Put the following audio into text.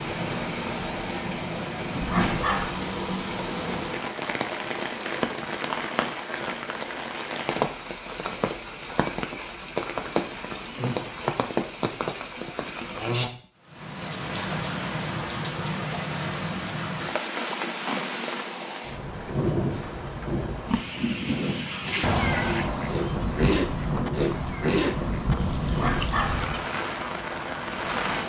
(no speech)